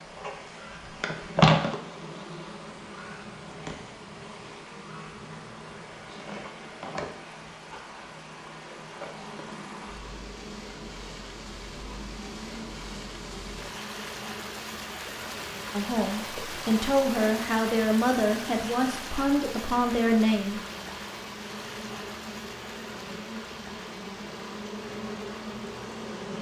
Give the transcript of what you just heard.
home and told her how their mother had once punned upon their name.